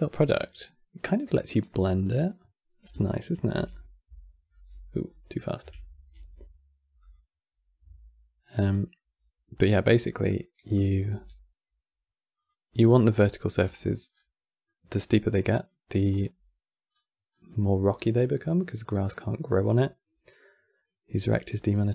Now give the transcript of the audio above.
dot product. It kind of lets you blend it. That's nice, isn't it? Ooh, too fast. But yeah, basically you want the vertical surfaces, the steeper they get, the more rocky they become because the grass can't grow on it. These Rectors demonetized.